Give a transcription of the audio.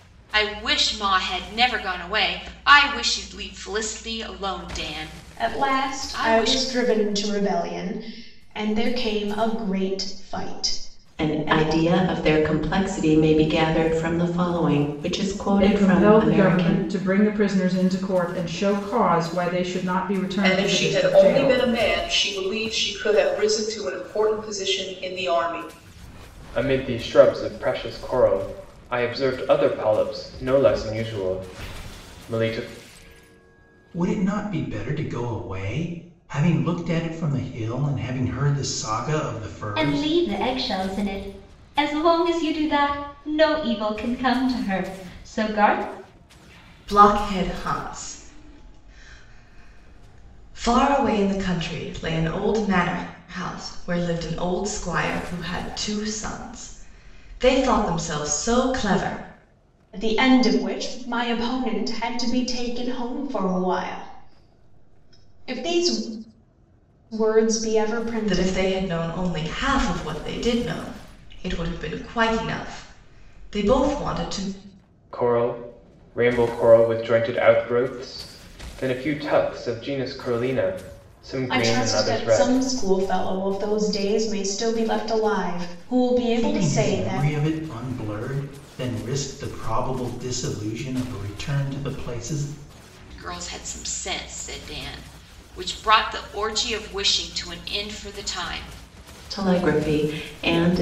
I wish Ma had never gone away. I wish you'd leave Felicity alone, Dan. At last, I was driven into rebellion, and there came a great fight. An idea of their complexity may be gathered from the following, which is quoted from American. The government to bring the prisoners into court and show cause why they should not be returned to the district jail. And if she had only been a man, she believed she could have risen to an important position in the army. Amid these shrubs of precious coral, I observed other polyps, no less unusual. Melita. Would it not be better to go away, having looked at it from the hill and having heard the saga of the firs? And leave the eggshells in it. As long as you do that, no evil can come to her. So, Garth? Blockhead Hans. Far away in the country lay an old manor house where lived an old squire who had 2 sons. They thought themselves so clever. At the end of which, my opponent had to be taken home for a while. If these words be ever printed... That if they had known only half of what they did know, it would have been quite enough. They both wanted to... Coral, rainbow coral with jointed outgrowths, then a few tufts of genus Corallina, some green and others red. I trust that some schoolfellow of those days may still be left alive, who will be able to say that... Keeping the memory of it unblurred, then risk the probable disillusion of a return to the places... Girls had some sense, said Dan, which brought the orgy of wishing to an end for the time. Telegraphy and